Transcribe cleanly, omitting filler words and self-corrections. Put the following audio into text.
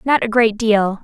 Not a great deal.